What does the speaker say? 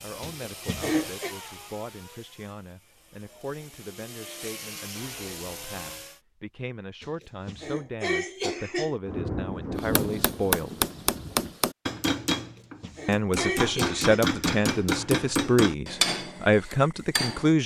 our own medical outfit, which was bought in Christiania, and according to the vendor's statement unusually well packed, became in a short time so damaged that the whole of it is now entirely spoiled. And was sufficient to set up the tent in the stiffest breeze. I have come to the conclusion